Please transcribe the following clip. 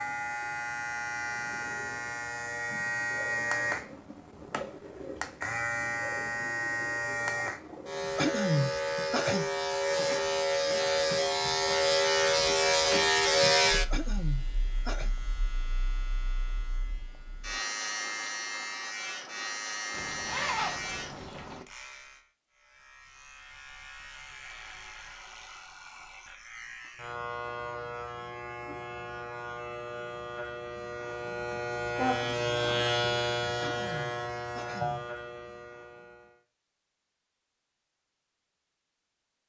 (no speech)